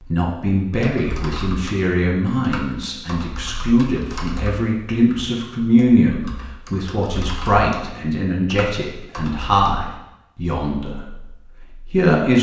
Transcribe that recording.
not been buried with inferior minds, and excluded from every glimpse of communion with what is bright and energetic and high yonder. Here is